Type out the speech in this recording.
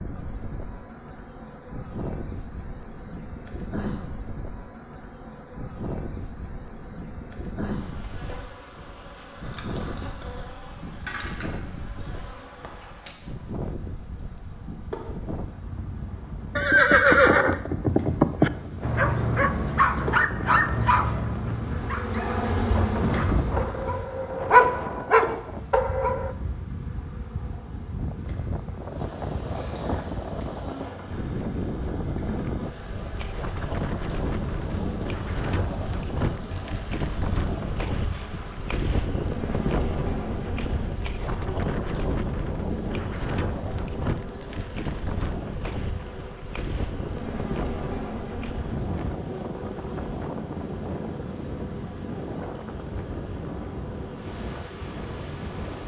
(no speech)